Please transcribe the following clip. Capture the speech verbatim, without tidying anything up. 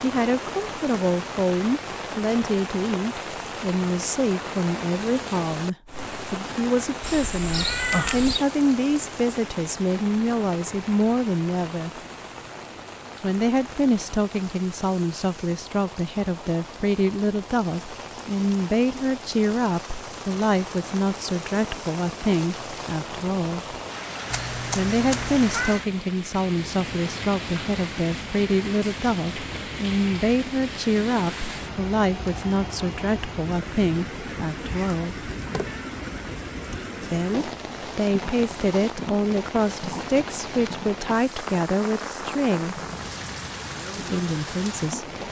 He had a comfortable home, plenty to eat, and was safe from every harm. But he was a prisoner, and having these visitors made him realize it more than ever. When they had finished talking, King Solomon softly stroked the head of the pretty little dove, and bade her cheer up, for life was not so dreadful a thing after all. When they had finished talking, King Solomon softly stroked the head of the pretty little dove, and bade her cheer up, for life was not so dreadful a thing after all. Then they pasted it on the crossed sticks, which were tied together with string. The Indian Princess